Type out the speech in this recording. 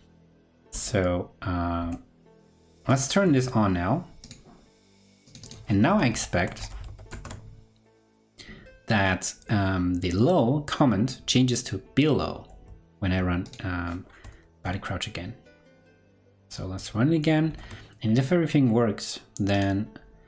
So let's turn this on now. And now I expect that the low comment changes to below when I run body crouch again. So let's run it again. And if everything works, then